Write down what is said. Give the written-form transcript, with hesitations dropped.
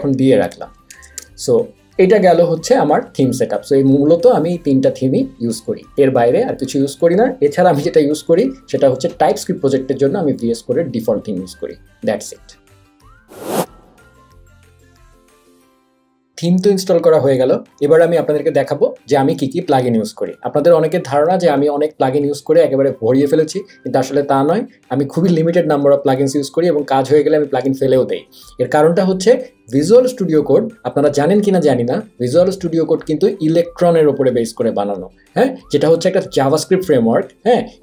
এখন দিয়ে রাখলাম। সো এটা গেল হচ্ছে আমার থিম সেটআপ। সো এই মূলত আমি 3টা থিমই ইউজ করি, এর বাইরে আর কিছু ইউজ করি না। এছাড়া আমি যেটা ইউজ করি সেটা হচ্ছে টাইপস্ক্রিপ্ট প্রজেক্টের জন্য আমি VS Code-এর ডিফল্ট থিম ইউজ করি। That's it. থিম তো ইনস্টল করা হয়ে গেল, এবার আমি আপনাদেরকে দেখাবো যে আমি কি প্লাগইন ইউজ করি। আপনাদের অনেকের ধারণা যে আমি অনেক প্লাগইন ইউজ করে একেবারে ভরিয়ে ফেলেছি, কিন্তু আসলে তা নয়। আমি খুবই limited number of plugins use করি এবং কাজ হয়ে গেলে আমি প্লাগইন ফেলেও দেই। এর কারণটা হচ্ছে ভিজুয়াল স্টুডিও কোড, আপনারা জানেন কিনা জানি না, ভিজুয়াল স্টুডিও কোড কিন্তু ইলেকট্রনের উপরে বেস করে বানানো, হ্যাঁ, যেটা হচ্ছে একটা জাভাস্ক্রিপ্ট ফ্রেমওয়ার্ক। হ্যাঁ,